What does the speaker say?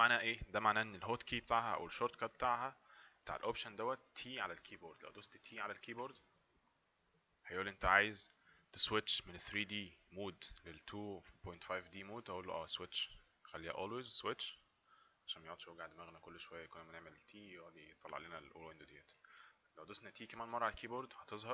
معناه ايه؟ ده معناه ان الهوت كي بتاعها او الشورت كات بتاعها بتاع الاوبشن دوت تي على الكيبورد. لو دوست تي على الكيبورد هيقول انت عايز تسويتش من 3D مود لل 2.5D مود. اقول له سويتش، خليها always سويتش عشان ميقعدش يوجع دماغنا كل شويه كنا بنعمل تي يقعد يطلع لنا الاول ويندو ديت. لو دوسنا تي كمان مره على الكيبورد هتظهر